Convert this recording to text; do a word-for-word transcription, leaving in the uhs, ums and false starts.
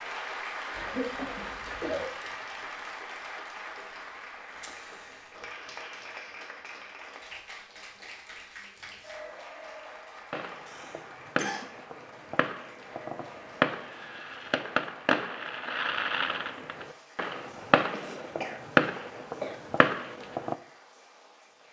(no speech)